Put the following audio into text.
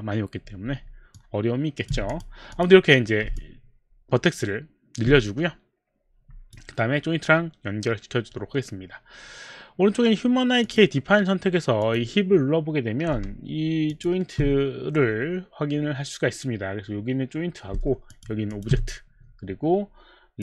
많이 없기 때문에 어려움이 있겠죠. 아무튼 이렇게 이제 버텍스를 늘려주고요. 그 다음에 조인트랑 연결시켜 주도록 하겠습니다. 오른쪽에 휴먼 IK의 디파인 선택에서 이 힙을 눌러보게 되면 이 조인트를 확인을 할 수가 있습니다. 그래서 여기는 조인트하고 여기는 오브젝트, 그리고